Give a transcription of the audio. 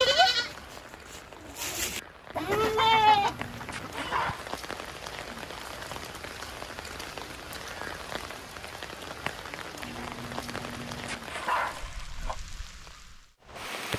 (no speech)